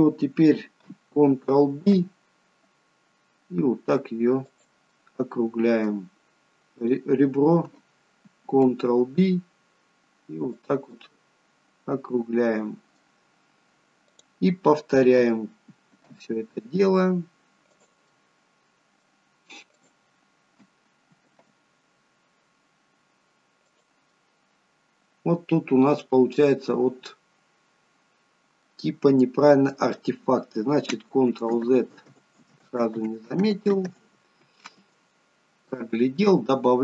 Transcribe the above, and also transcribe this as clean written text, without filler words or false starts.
Вот теперь Ctrl-B и вот так ее округляем. Ребро Ctrl-B и вот так вот округляем. И повторяем все это дело. Вот тут у нас получается вот типа неправильно артефакты. Значит, Ctrl-Z сразу не заметил. Проглядел, добавляю.